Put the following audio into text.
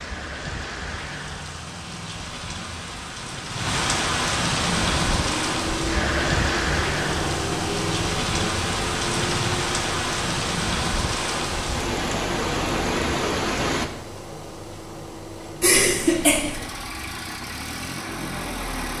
(no speech)